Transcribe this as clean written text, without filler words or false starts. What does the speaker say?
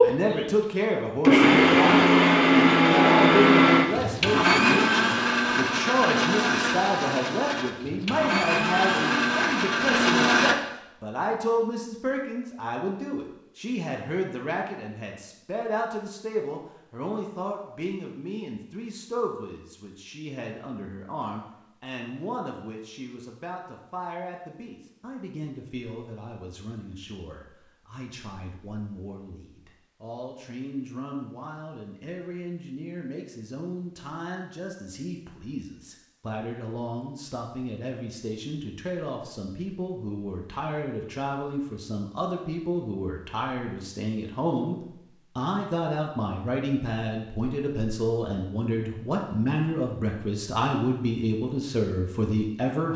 I never took care of a horse in the less to charge Mr. Stuyver had left with me might have had a very depressing effect, but I told Mrs. Perkins I would do it. She had heard the racket and had sped out to the stable, her only thought being of me and 3 stove lids which she had under her arm, and one of which she was about to fire at the beast. I began to feel that I was running ashore. I tried one more lead. All trains run wild, and every engineer makes his own time just as he pleases. Clattered along, stopping at every station to trade off some people who were tired of traveling for some other people who were tired of staying at home. I got out my writing pad, pointed a pencil, and wondered what manner of breakfast I would be able to serve for the ever